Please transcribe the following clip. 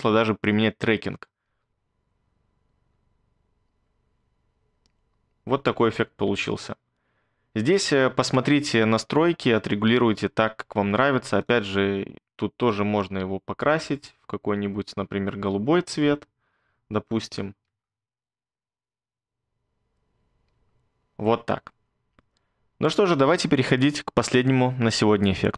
смысла даже применять трекинг. Вот такой эффект получился. Здесь посмотрите настройки, отрегулируйте так, как вам нравится. Опять же, тут тоже можно его покрасить в какой-нибудь, например, голубой цвет, допустим. Вот так. Ну что же, давайте переходить к последнему на сегодня эффекту.